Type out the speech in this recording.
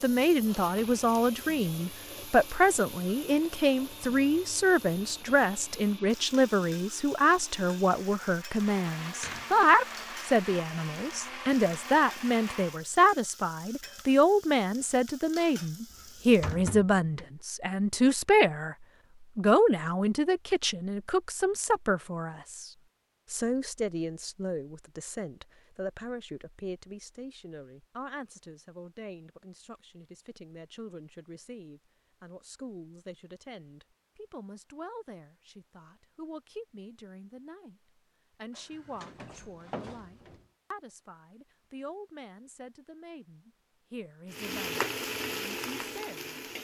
The maiden thought it was all a dream, but presently in came 3 servants dressed in rich liveries, who asked her what were her commands. "Bark," said the animals, and as that meant they were satisfied, the old man said to the maiden, "Here is abundance, and to spare. Go now into the kitchen and cook some supper for us." So steady and slow was the descent that the parachute appeared to be stationary. Our ancestors have ordained what instruction it is fitting their children should receive, and what schools they should attend. "People must dwell there," she thought, "who will keep me during the night." And she walked toward the light. Satisfied, the old man said to the maiden, "Here is the abundance, and to spare.